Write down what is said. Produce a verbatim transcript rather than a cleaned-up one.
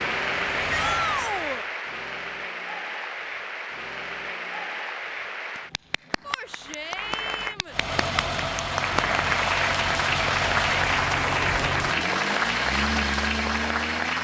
For shame!